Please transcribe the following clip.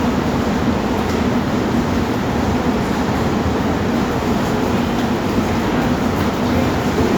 (no speech)